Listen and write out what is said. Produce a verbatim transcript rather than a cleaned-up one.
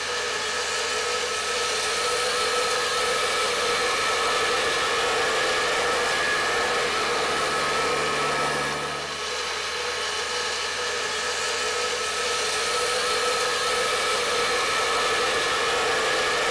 (no speech)